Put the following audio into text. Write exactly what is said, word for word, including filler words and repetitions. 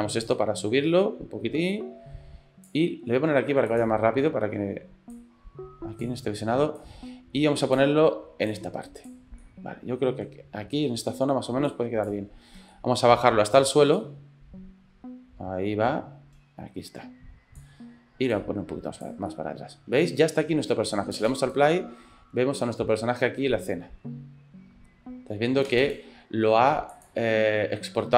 Vamos esto para subirlo un poquitín. Y le voy a poner aquí para que vaya más rápido, para que aquí en este visionado. Y vamos a ponerlo en esta parte. Vale, yo creo que aquí, aquí en esta zona más o menos puede quedar bien. Vamos a bajarlo hasta el suelo. Ahí va. Aquí está. Y lo voy a poner un poquito más, más para atrás. ¿Veis? Ya está aquí nuestro personaje. Si le damos al play, vemos a nuestro personaje aquí en la escena. Estáis viendo que lo ha eh, exportado